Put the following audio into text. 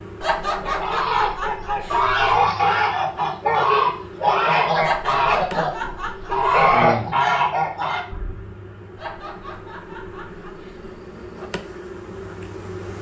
Hmm.